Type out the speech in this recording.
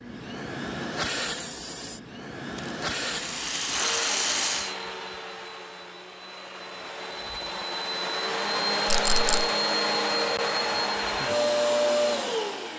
(no speech)